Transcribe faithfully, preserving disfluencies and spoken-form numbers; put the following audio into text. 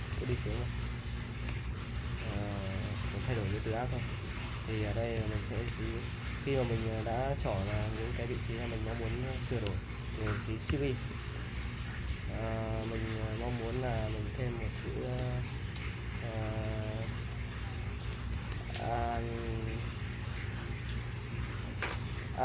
tôi đi xuống rồi. À, mình thay đổi cái từ app thôi. Thì ở đây mình sẽ khi mà mình đã chọn là những cái vị trí mà mình mong muốn sửa đổi thì mình xí Siri. À, mình mong muốn là mình thêm một chữ uh, uh,